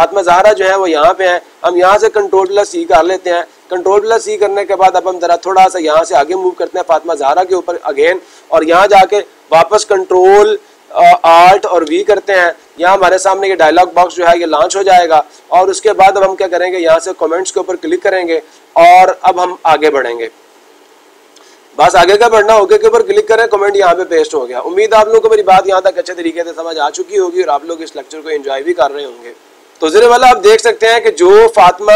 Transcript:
फातिमा ज़हरा जो है वो यहाँ पे है। हम यहाँ से Ctrl+C कर लेते हैं। Ctrl+C करने के बाद अब हम जरा थोड़ा सा यहाँ से आगे मूव करते हैं फातिमा ज़हरा के ऊपर अगेन, और यहाँ जाके वापस Ctrl Alt और V करते हैं। यहाँ हमारे सामने ये डायलॉग बॉक्स जो है ये लॉन्च हो जाएगा, और उसके बाद अब हम क्या करेंगे, यहाँ से कमेंट्स के ऊपर क्लिक करेंगे और अब हम आगे बढ़ेंगे। बस आगे का बढ़ना, ओके के ऊपर क्लिक करें, कमेंट यहाँ पे पेस्ट हो गया। उम्मीद आप लोगों को मेरी बात यहाँ तक अच्छे तरीके से समझ आ चुकी होगी और आप लोग इस लेक्चर को एंजॉय भी कर रहे होंगे। तो ज़रा वाला आप देख सकते हैं कि जो फातिमा